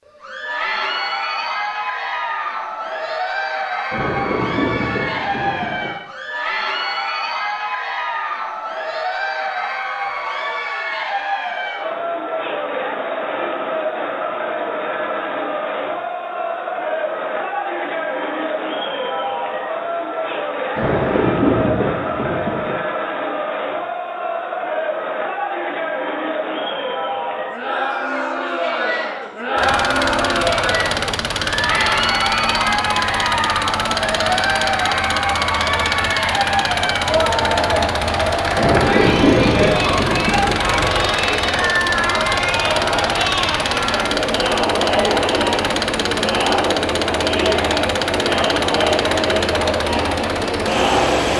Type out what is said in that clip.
(no speech)